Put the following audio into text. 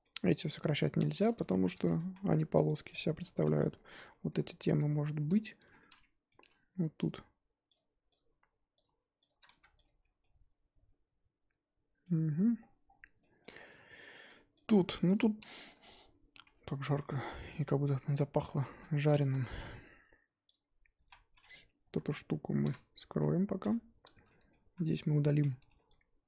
Эти сокращать нельзя, потому что они полоски себя представляют. Вот эти темы может быть. Вот тут. Угу. Тут, ну тут так жарко и как будто запахло жареным. Вот эту штуку мы скроем пока. Здесь мы удалим